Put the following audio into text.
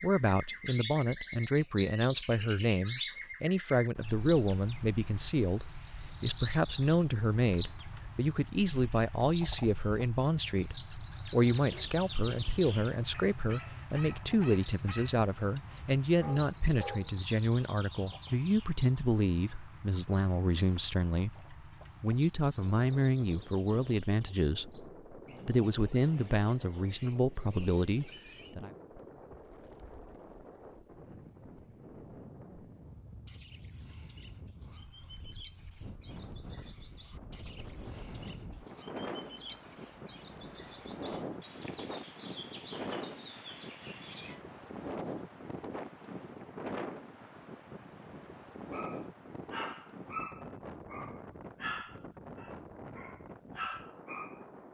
Where about, in the bonnet and drapery announced by her name, any fragment of the real woman may be concealed, is perhaps known to her maid, but you could easily buy all you see of her in Bond Street. Or you might scalp her, and peel her, and scrape her, and make 2 Lady Tippinses out of her, and yet not penetrate to the genuine article. Do you pretend to believe, Mrs. Lamel resumed sternly, when you talk of my marrying you for worldly advantages, that it was within the bounds of reasonable probability that I...